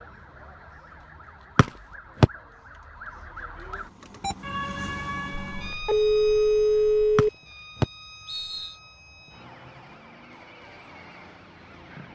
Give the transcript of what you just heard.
(no speech)